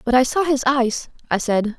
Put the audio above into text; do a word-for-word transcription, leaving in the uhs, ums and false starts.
But I saw his eyes, I said.